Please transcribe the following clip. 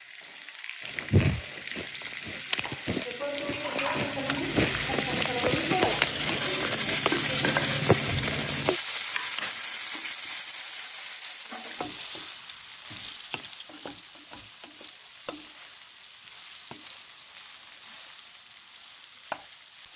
(no speech)